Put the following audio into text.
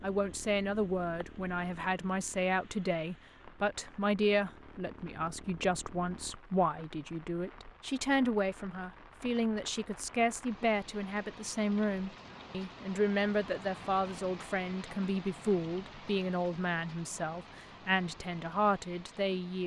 I won't say another word when I have had my say out today. But, my dear, let me ask you just once, why did you do it?" She turned away from her, feeling that she could scarcely bear to inhabit the same room, and remembered that their father's old friend can be befooled, being an old man himself, and tender-hearted, they